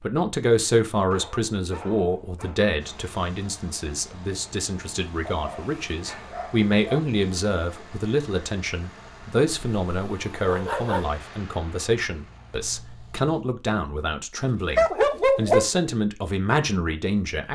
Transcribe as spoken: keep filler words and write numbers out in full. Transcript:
but not to go so far as prisoners of war or the dead to find instances of this disinterested regard for riches, we may only observe with a little attention those phenomena which occur in common life and conversation. This cannot look down without trembling, and the sentiment of imaginary danger